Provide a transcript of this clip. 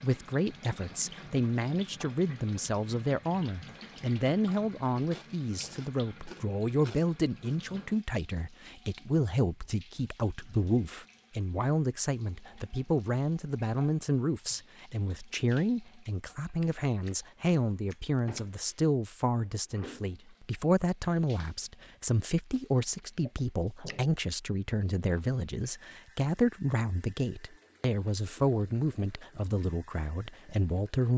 With great efforts they managed to rid themselves of their armor, and then held on with ease to the rope. "Draw your belt an inch or two tighter. It will help to keep out the wolf." In wild excitement the people ran to the battlements and roofs, and with cheering and clapping of hands hailed the appearance of the still far distant fleet. Before that time elapsed, some 50 or 60 people, anxious to return to their villages, gathered round the gate. There was a forward movement of the little crowd, and Walter